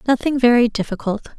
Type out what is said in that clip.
Nothing very difficult.